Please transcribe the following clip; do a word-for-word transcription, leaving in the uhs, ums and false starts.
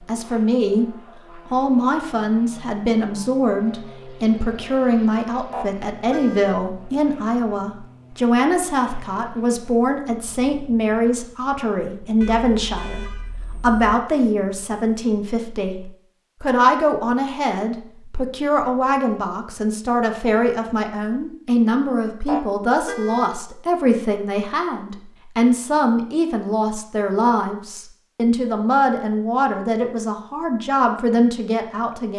As for me, all my funds had been absorbed in procuring my outfit at Eddyville in Iowa. Joanna Southcott was born at Saint Mary's Ottery in Devonshire, about the year seventeen fifty. Could I go on ahead, procure a wagon box, and start a ferry of my own? A number of people thus lost everything they had, and some even lost their lives into the mud and water that it was a hard job for them to get out again.